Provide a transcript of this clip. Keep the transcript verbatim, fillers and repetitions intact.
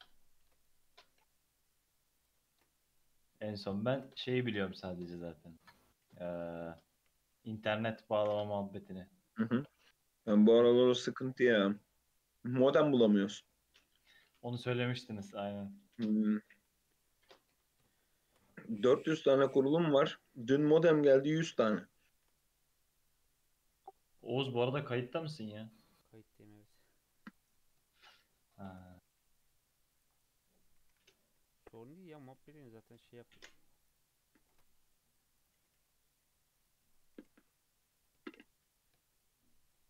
En son ben şeyi biliyorum sadece zaten. Ee, internet bağlama muhabbetini. Hı hı. Ben bu aralar o sıkıntı ya. Modem bulamıyoruz. Onu söylemiştiniz aynen. Hmm. dört yüz tane kurulum var. Dün modem geldi yüz tane. Oğuz bu arada kayıtta mısın ya? Kayıttayım evet. Ha. Sorun değil ya, muhabbetin zaten şey yapıyor.